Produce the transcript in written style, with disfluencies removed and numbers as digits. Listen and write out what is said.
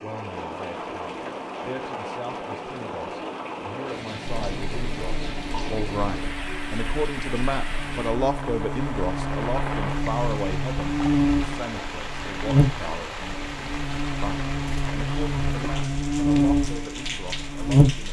Romeo led out. There to the south was Pinagos, and here at my side was Imbros. All right. And according to the map, but aloft over Imbros, aloft in faraway heaven, was Samothrace, the watchtower of Egypt. And according to the map, but aloft over Imbros, aloft in